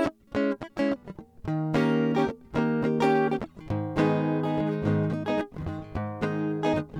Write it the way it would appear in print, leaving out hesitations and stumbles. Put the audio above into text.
(no speech)